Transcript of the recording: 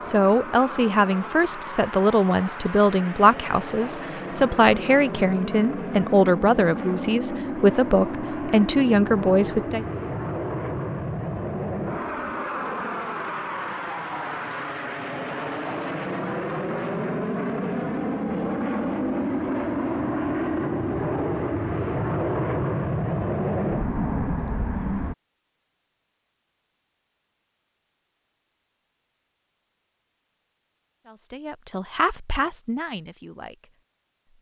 So Elsie, having first set the little ones to building blockhouses, supplied Harry Carrington, an older brother of Lucy's, with a book, and 2 younger boys with dice. I'll stay up till 9:30 if you like.